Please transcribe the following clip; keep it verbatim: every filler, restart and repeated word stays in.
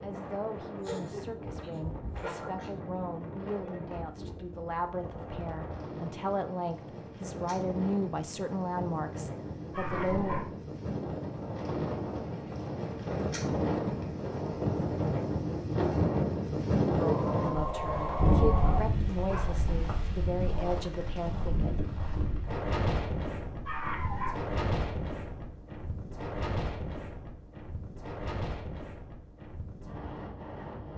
as though he were in a circus ring, the speckled roan wheeled and danced through the labyrinth of pear, until at length his rider knew by certain landmarks that the lane and loved her. The kid crept noiselessly to the very edge of the pear thicket.